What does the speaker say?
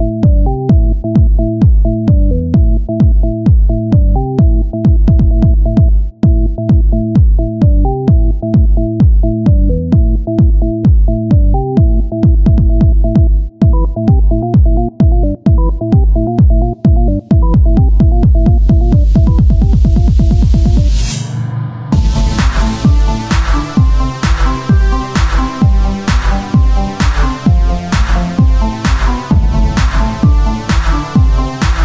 (no speech)